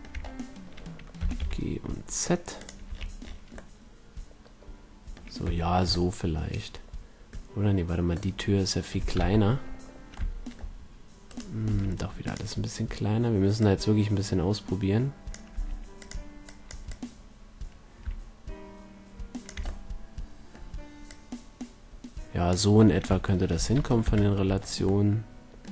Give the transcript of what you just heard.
G und Z. So, ja, so vielleicht. Oder nee, warte mal, die Tür ist ja viel kleiner. Doch wieder alles ein bisschen kleiner. Wir müssen da jetzt wirklich ein bisschen ausprobieren. Ja, so in etwa könnte das hinkommen von den Relationen.